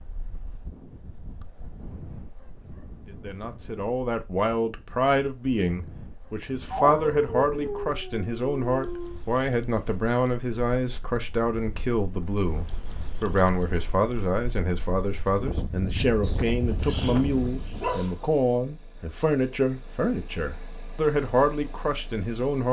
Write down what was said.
Did there not sit all that wild pride of being, which his father had hardly crushed in his own heart? Why had not the brown of his eyes crushed out and killed the blue? For brown were his father's eyes, and his father's father's. And the sheriff came and took my mules and my corn and furniture. Father had hardly crushed in his own heart.